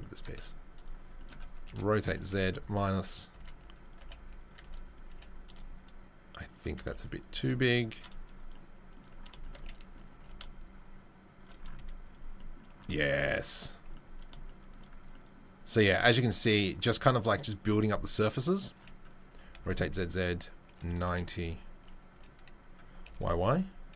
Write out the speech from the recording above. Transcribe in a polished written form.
this piece. Rotate Z minus. I think that's a bit too big. Yes. So yeah, as you can see, just kind of like just building up the surfaces. Rotate ZZ 90. YY.